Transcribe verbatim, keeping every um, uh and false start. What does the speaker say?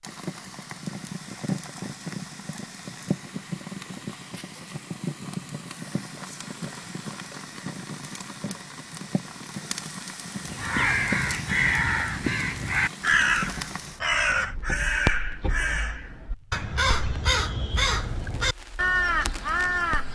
(no speech)